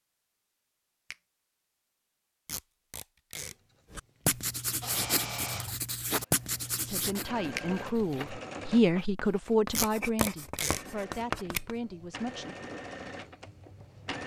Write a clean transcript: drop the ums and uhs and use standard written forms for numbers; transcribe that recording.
Had been tight and cruel. Here he could afford to buy brandy, for at that day brandy was much